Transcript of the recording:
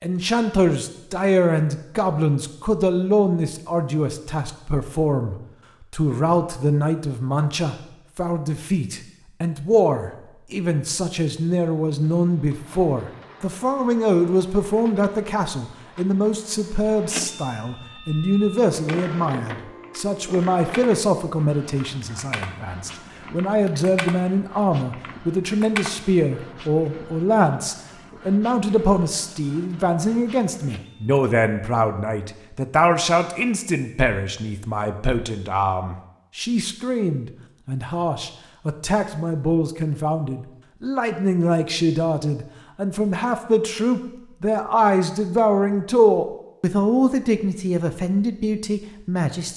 Enchanters, dire and goblins could alone this arduous task perform, to rout the Knight of Mancha, foul defeat, and war, even such as ne'er was known before. The following ode was performed at the castle in the most superb style and universally admired. Such were my philosophical meditations as I advanced, when I observed a man in armour, with a tremendous spear, or lance, and mounted upon a steed, advancing against me. Know then, proud knight, that thou shalt instant perish neath my potent arm. She screamed, and harsh attacked my bulls confounded. Lightning-like she darted, and from half the troop their eyes devouring tore. With all the dignity of offended beauty, majesty,